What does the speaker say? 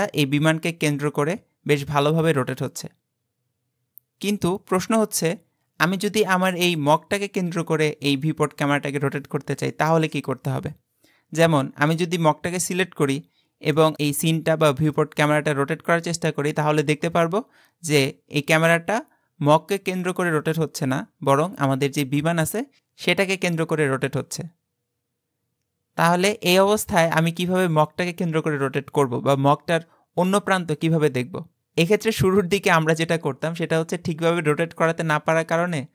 এই বিমানকে কেন্দ্র করে বেশ ভালোভাবে রোটেট হচ্ছে। কিন্তু প্রশ্ন হচ্ছে, আমি যদি আমার এই মকটাকে কেন্দ্র করে এই ভিউপোর্ট ক্যামেরাটাকে রোটেট করতে চাই তাহলে কি করতে হবে? যেমন আমি যদি মকটাকে সিলেক্ট করি এবং এই সিনটা বা ভিউপোর্ট ক্যামেরাটা রোটেট করার চেষ্টা করি, তাহলে দেখতে পারবো যে এই ক্যামেরাটা মককে কেন্দ্র করে রোটেট হচ্ছে না, বরং আমাদের যে বিমান আছে সেটাকে কেন্দ্র করে রোটেট হচ্ছে। তাহলে এই অবস্থায় আমি কিভাবে মকটাকে কেন্দ্র করে রোটেট করব বা মকটার অন্য প্রান্ত কিভাবে দেখব? এক্ষেত্রে শুরুর দিকে আমরা যেটা করতাম সেটা হচ্ছে ঠিকভাবে রোটেট করাতে না পারার কারণে